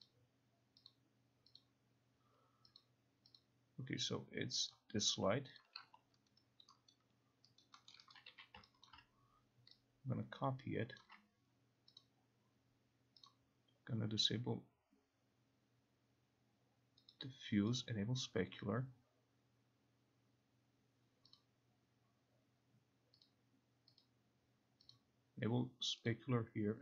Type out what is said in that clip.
Okay, so it's this slide. I'm going to copy it. I'm going to disable diffuse, enable specular. Enable specular here.